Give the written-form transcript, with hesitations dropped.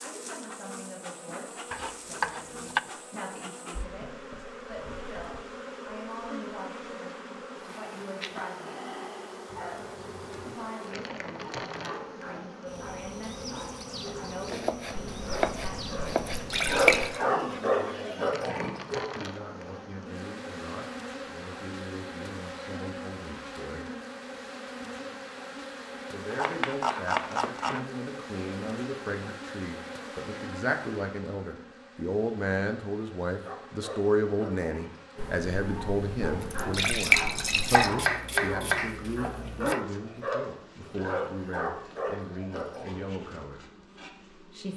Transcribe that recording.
Exactly like an elder. The old man told his wife the story of old Nanny, as it had been told to him when born. Suddenly, the apple tree grew before we ran in green and yellow colors.